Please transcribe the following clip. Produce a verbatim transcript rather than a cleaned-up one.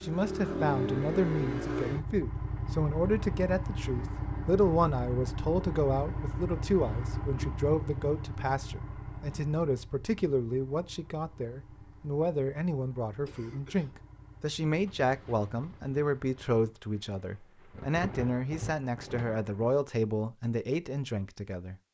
She must have found another means of getting food, so in order to get at the truth, little One Eye was told to go out with little Two Eyes when she drove the goat to pasture, and to notice particularly what she got there, and whether anyone brought her food and drink. Thus she made Jack welcome, and they were betrothed to each other, and at dinner he sat next to her at the royal table, and they ate and drank together.